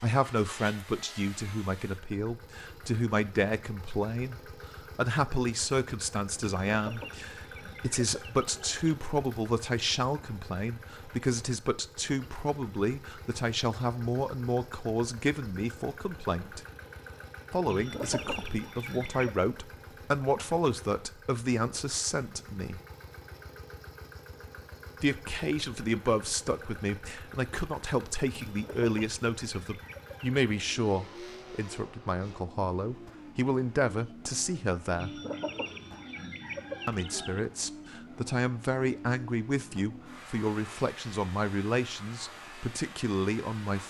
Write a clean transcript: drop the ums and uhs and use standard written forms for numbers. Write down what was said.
I have no friend but you to whom I can appeal, to whom I dare complain. Unhappily circumstanced as I am, it is but too probable that I shall complain, because it is but too probably that I shall have more and more cause given me for complaint. Following is a copy of what I wrote, and what follows that of the answer sent me. The occasion for the above stuck with me, and I could not help taking the earliest notice of them. You may be sure, interrupted my Uncle Harlow, he will endeavour to see her there. I am in spirits, that I am very angry with you for your reflections on my relations, particularly on my